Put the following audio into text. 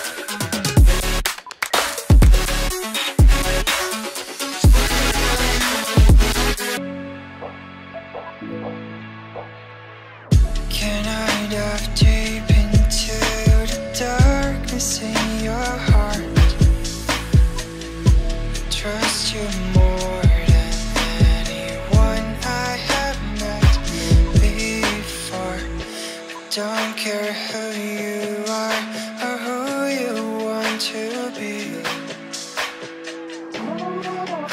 Can I dive deep into the darkness in your heart? Trust you more than anyone I have met before. I don't care who you are or who you want to be.